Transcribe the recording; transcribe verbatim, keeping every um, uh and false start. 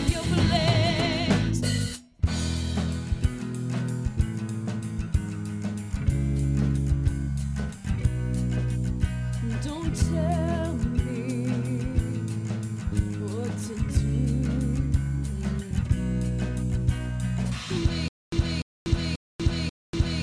(no speech)